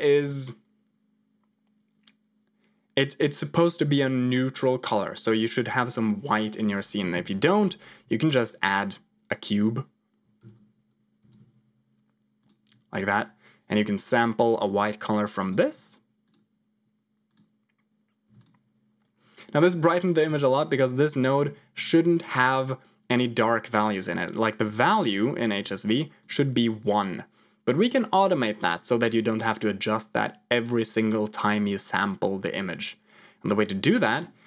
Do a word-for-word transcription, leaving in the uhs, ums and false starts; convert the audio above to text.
is, it's, it's supposed to be a neutral color, so you should have some white in your scene. And if you don't, you can just add a cube, like that, and you can sample a white color from this. Now this brightened the image a lot because this node shouldn't have any dark values in it. Like the value in H S V should be one. But we can automate that so that you don't have to adjust that every single time you sample the image. And the way to do that